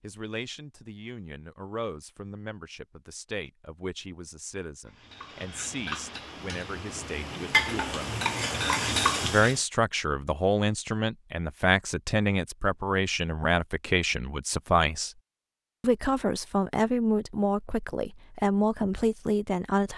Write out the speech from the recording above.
His relation to the Union arose from the membership of the state of which he was a citizen, and ceased whenever his state withdrew from it. The very structure of the whole instrument and the facts attending its preparation and ratification would suffice. Recovers from every mood more quickly and more completely than other